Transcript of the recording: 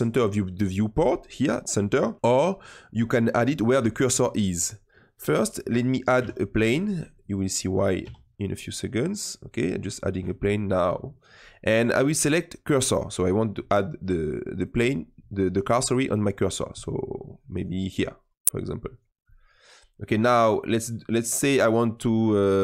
center of the viewport, here, center, or you can add it where the cursor is. First, let me add a plane. You will see why in a few seconds. Okay, I'm just adding a plane now. And I will select cursor. So I want to add the plane, the car, sorry, on my cursor. So maybe here, for example. Okay, now let's say I want to